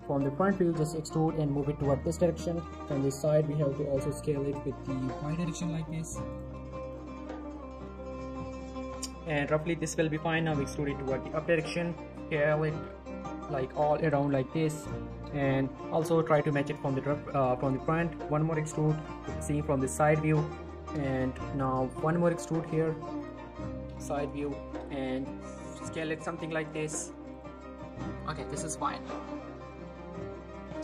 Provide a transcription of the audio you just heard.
From the front, we will just extrude and move it toward this direction. From this side, we have to also scale it with the y direction like this. And roughly this will be fine. Now we extrude it toward the up direction, scale it like all around like this, and also try to match it from the front. One more extrude, seeing from the side view, and now one more extrude here, side view, and scale it something like this. Okay, this is fine.